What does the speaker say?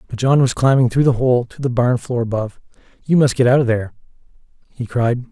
But John was climbing through the hole to the barn floor above. "You must get out of there," he cried.